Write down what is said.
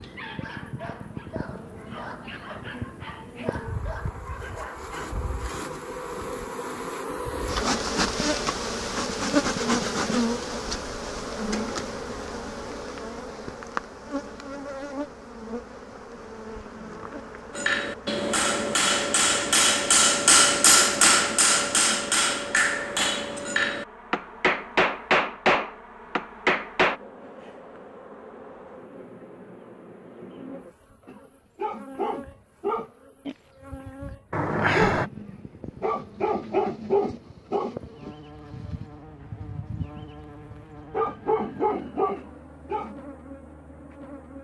(no speech)